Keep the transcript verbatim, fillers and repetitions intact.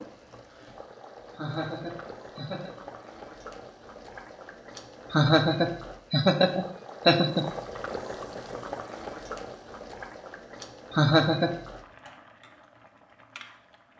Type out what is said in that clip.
(no speech)